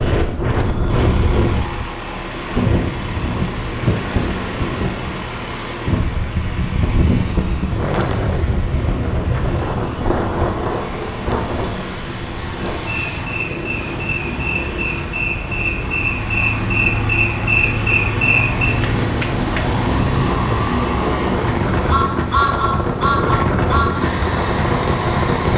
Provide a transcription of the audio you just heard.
(no speech)